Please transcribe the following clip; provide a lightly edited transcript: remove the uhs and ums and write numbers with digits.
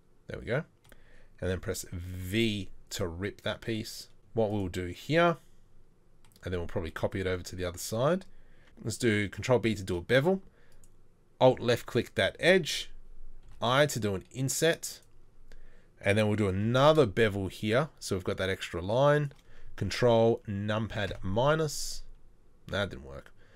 There we go. And then press V to rip that piece. What we'll do here, and then we'll probably copy it over to the other side. Let's do Control B to do a bevel. Alt left click that edge. I to do an inset. And then we'll do another bevel here. So we've got that extra line. Control numpad minus. That didn't work.